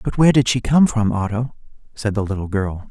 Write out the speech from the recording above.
"But where did she come from, Otto?" said the little girl.